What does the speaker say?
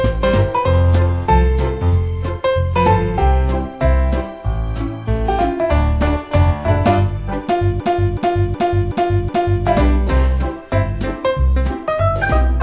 (no speech)